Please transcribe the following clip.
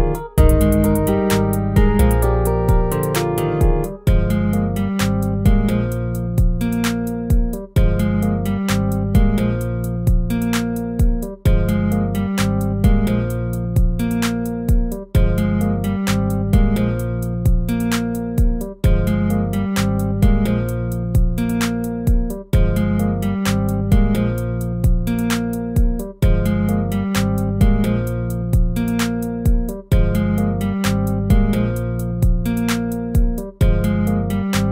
(no speech)